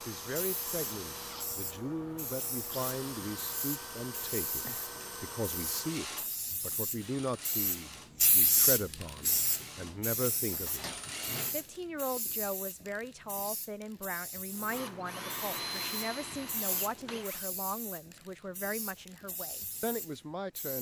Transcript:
is very pregnant. The jewel that we find, we stoop and take it, because we see it. But what we do not see, we tread upon, and never think of it. 15-year-old Jo was very tall, thin, and brown, and reminded one of a colt, for she never seemed to know what to do with her long limbs, which were very much in her way. Then it was my turn